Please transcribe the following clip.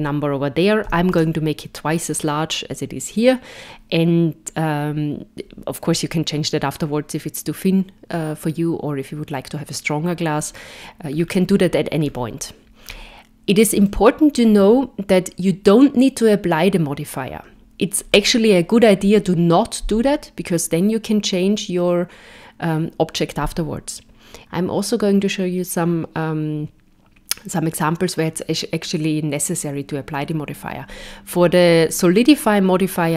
number over there. I'm going to make it twice as large as it is here. And of course you can change that afterwards if it's too thin for you, or if you would like to have a stronger glass. You can do that at any point. It is important to know that you don't need to apply the modifier. It's actually a good idea to not do that, because then you can change your object afterwards. I'm also going to show you some examples where it's actually necessary to apply the modifier. For the solidify modifier,